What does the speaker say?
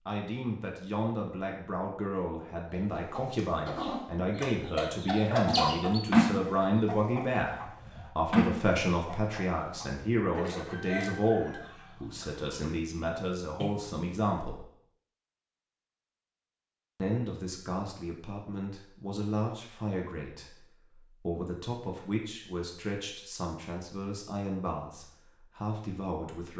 I deemed that yonder black-browed girl had been thy concubine, and I gave her to be a handmaiden to Sir Brian de Bois Guilbert, after the fashion of patriarchs and heroes of the days of old, who set us in these matters a wholesome example." At one end of this ghastly apartment was a large fire grate, over the top of which were stretched some transverse iron bars, half devoured with